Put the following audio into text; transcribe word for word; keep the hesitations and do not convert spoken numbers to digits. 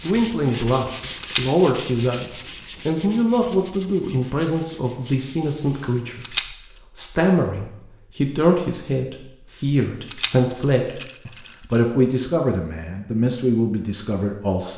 Twinkling glass lowered his eyes, and knew not what to do in presence of this innocent creature. Stammering, he turned his head, feared, and fled. But if we discover the man, the mystery will be discovered also.